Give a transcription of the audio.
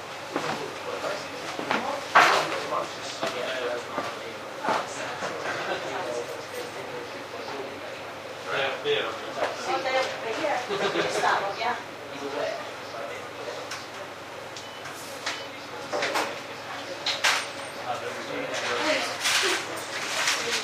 (no speech)